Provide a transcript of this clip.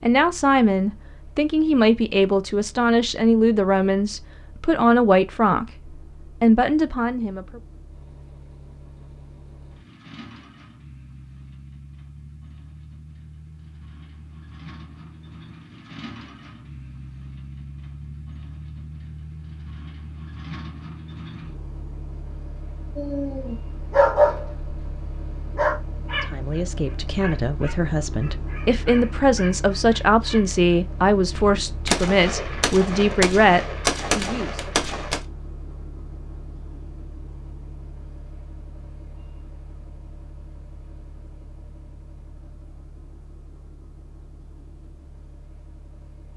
And now Simon, thinking he might be able to astonish and elude the Romans, put on a white frock, and buttoned upon him a purple. Timely escaped to Canada with her husband. If in the presence of such obstinacy I was forced to permit, with deep regret, the use.